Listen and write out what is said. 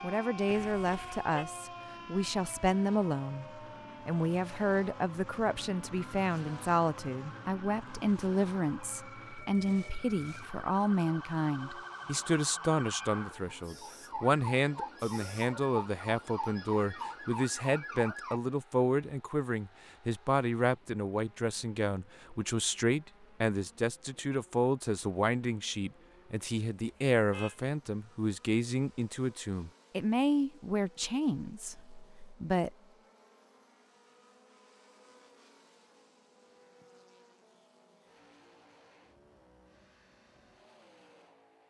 Whatever days are left to us, we shall spend them alone. And we have heard of the corruption to be found in solitude. I wept in deliverance and in pity for all mankind. He stood astonished on the threshold, one hand on the handle of the half-open door, with his head bent a little forward and quivering, his body wrapped in a white dressing gown, which was straight and as destitute of folds as a winding sheet, and he had the air of a phantom who is gazing into a tomb. It may wear chains, but